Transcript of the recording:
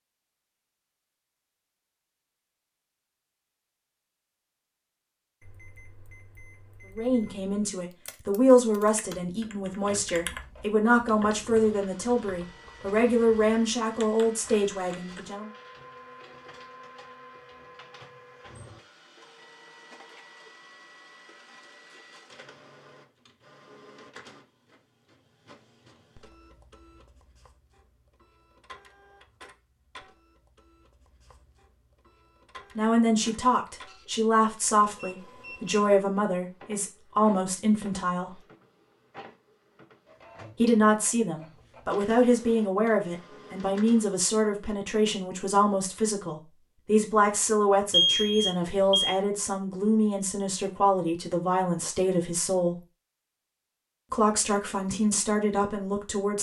The rain came into it. The wheels were rusted and eaten with moisture. It would not go much further than the Tilbury, a regular ramshackle old stage wagon. The gentleman... Now and then she talked. She laughed softly. The joy of a mother is almost infantile. He did not see them, but without his being aware of it, and by means of a sort of penetration which was almost physical, these black silhouettes of trees and of hills added some gloomy and sinister quality to the violent state of his soul. The clock struck. Fantine started up and looked towards